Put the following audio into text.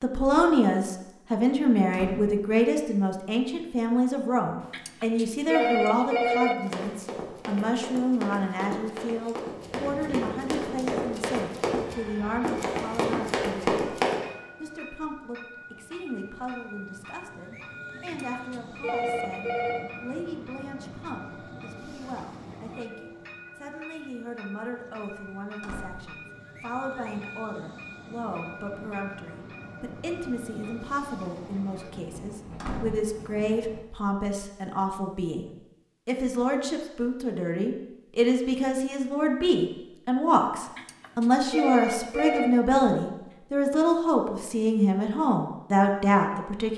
The Polonias have intermarried with the greatest and most ancient families of Rome, and you see their heraldic cognizance, a mushroom or on an azure field, quartered in 100 places in the city, to the arms of the colonized people. Mr. Pump looked exceedingly puzzled and disgusted, and after a pause said, "Lady Blanche Pump is pretty well, I thank you." Suddenly he heard a muttered oath in one of the sections, followed by an order, low but peremptory. But intimacy is impossible in most cases with this grave, pompous, and awful being. If his lordship's boots are dirty, it is because he is Lord B and walks. Unless you are a sprig of nobility, there is little hope of seeing him at home. Without doubt, the particular